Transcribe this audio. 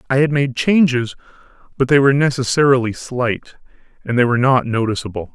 I had made changes, but they were necessarily slight, and they were not noticeable.